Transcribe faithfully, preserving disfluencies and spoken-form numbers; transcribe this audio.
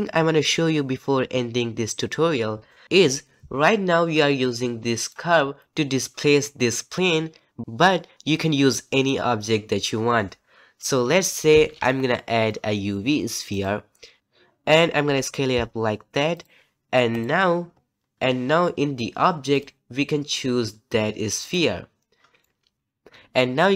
I want to show you before ending this tutorial is right now we are using this curve to displace this plane, but you can use any object that you want. So let's say I'm gonna add a U V sphere and I'm gonna scale it up like that, and now and now in the object we can choose that sphere, and now